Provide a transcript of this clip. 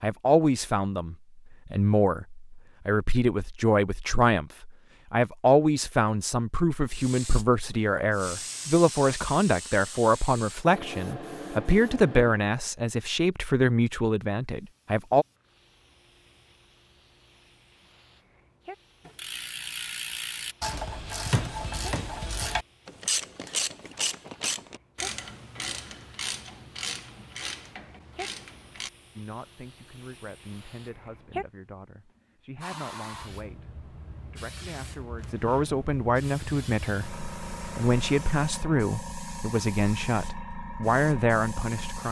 I have always found them, and more. I repeat it with joy, with triumph. I have always found some proof of human perversity or error. Villefort's conduct, therefore, upon reflection, appeared to the Baroness as if shaped for their mutual advantage. I have Do not think you can regret the intended husband of your daughter. She had not long to wait. Directly afterwards, the door was opened wide enough to admit her, and when she had passed through, it was again shut. Why are there unpunished crimes?